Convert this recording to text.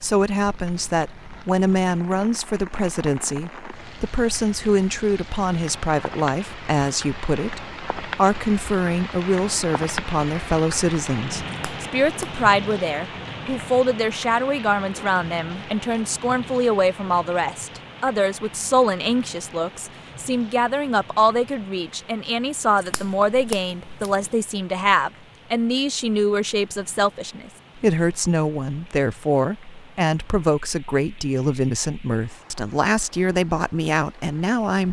So it happens that when a man runs for the presidency, the persons who intrude upon his private life, as you put it, are conferring a real service upon their fellow citizens. Spirits of pride were there, who folded their shadowy garments round them and turned scornfully away from all the rest. Others, with sullen, anxious looks, seemed gathering up all they could reach, and Annie saw that the more they gained, the less they seemed to have. And these she knew were shapes of selfishness. It hurts no one, therefore, and provokes a great deal of innocent mirth. Last year they bought me out, and now I'm